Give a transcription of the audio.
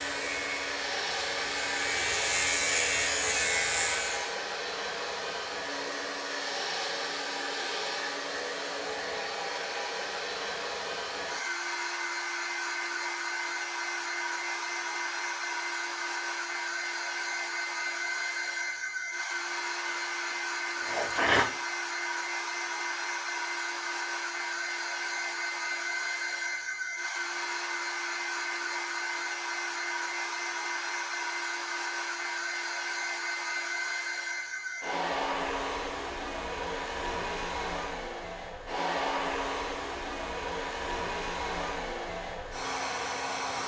(no speech)